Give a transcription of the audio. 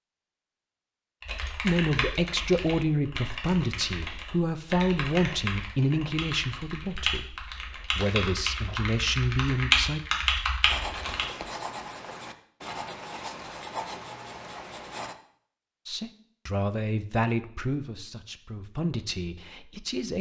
Men of the extraordinary profundity who are found wanting in an inclination for the bottle, whether this inclination be on side. Rather a valid proof of such profundity, it is a